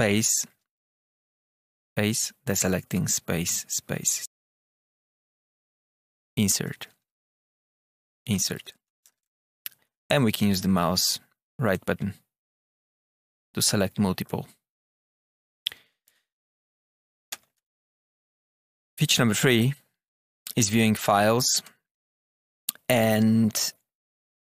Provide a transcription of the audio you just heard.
space, space, deselecting space, space. Insert, insert. And we can use the mouse right button to select multiple. Feature number 3 is viewing files, and